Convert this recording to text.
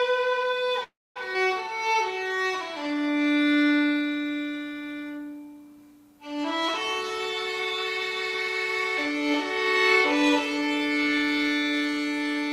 (no speech)